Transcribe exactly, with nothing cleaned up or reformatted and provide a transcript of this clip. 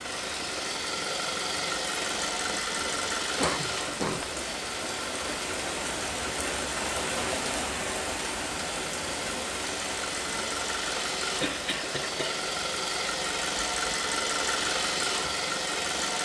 (no speech)